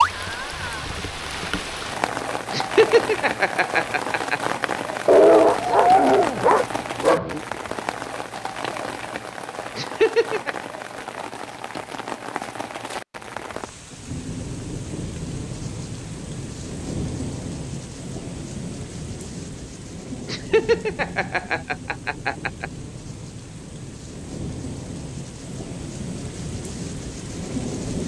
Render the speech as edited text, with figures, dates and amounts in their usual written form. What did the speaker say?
(no speech)